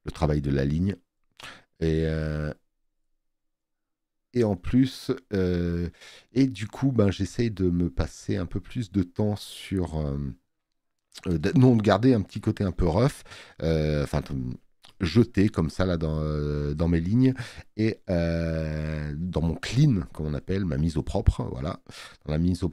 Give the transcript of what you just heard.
le travail de la ligne. Et en plus, et du coup, j'essaye de me passer un peu plus de temps sur... de garder un petit côté un peu rough, jeté comme ça là dans mes lignes et dans mon clean, comme on appelle, ma mise au propre, voilà. Dans la mise au